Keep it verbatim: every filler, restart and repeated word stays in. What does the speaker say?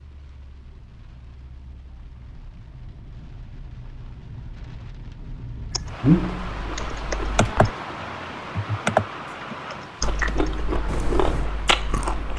Hmm?